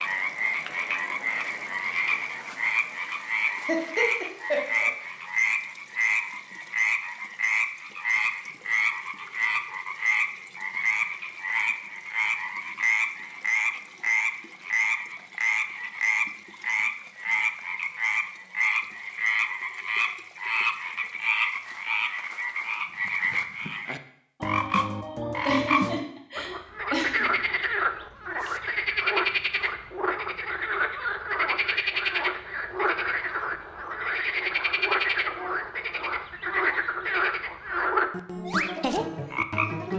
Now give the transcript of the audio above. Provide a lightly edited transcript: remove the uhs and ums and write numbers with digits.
(no speech)